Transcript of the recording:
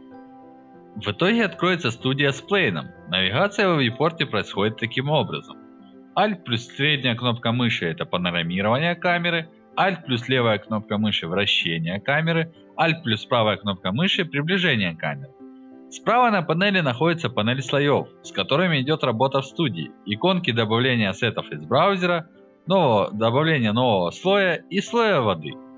В итоге откроется студия с плейном. Навигация в вьюпорте происходит таким образом. Alt плюс средняя кнопка мыши — это панорамирование камеры, Alt плюс левая кнопка мыши — вращение камеры, Alt плюс правая кнопка мыши — приближение камеры. Справа на панели находится панель слоев, с которыми идет работа в студии, иконки добавления сетов из браузера, добавления нового слоя и слоя воды.